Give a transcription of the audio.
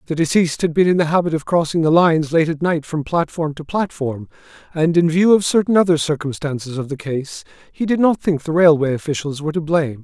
The deceased had been in the habit of crossing the lines late at night from platform to platform, and in view of certain other circumstances of the case, he did not think the railway officials were to blame.